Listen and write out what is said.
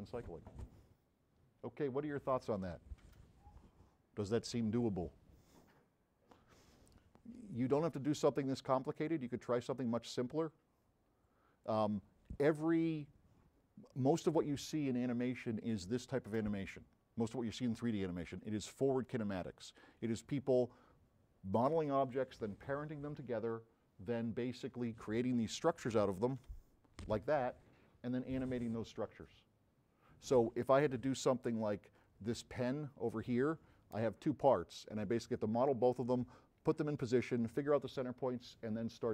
cycling. Okay, what are your thoughts on that? Does that seem doable? You don't have to do something this complicated. You could try something much simpler. Most of what you see in animation is this type of animation. Most of what you see in 3D animation, it is forward kinematics. It is people modeling objects, then parenting them together, then basically creating these structures out of them, like that, and then animating those structures. So if I had to do something like this pen over here, I have two parts, and I basically have to model both of them, put them in position, figure out the center points, and then start